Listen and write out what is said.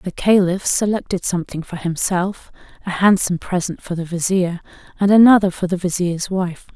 The Caliph selected something for himself, a handsome present for the vizier, and another for the vizier's wife.